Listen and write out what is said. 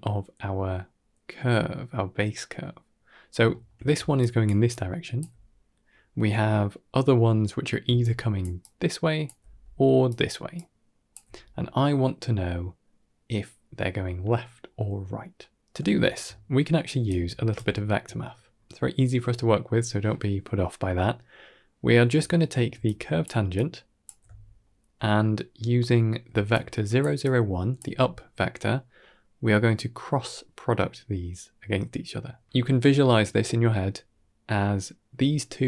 of our curve, our base curve. So this one is going in this direction. We have other ones which are either coming this way or this way. And I want to know if they're going left or right. To do this, we can actually use a little bit of vector math. It's very easy for us to work with, so don't be put off by that. We are just going to take the curve tangent and using the vector 0, 0, 1, the up vector, we are going to cross product these against each other. You can visualize this in your head as these two